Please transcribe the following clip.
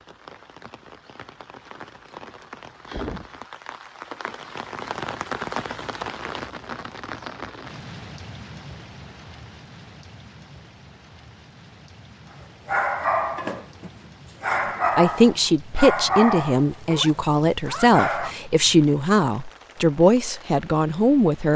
I think she'd pitch into him, as you call it, herself, if she knew how. Der Boyce had gone home with her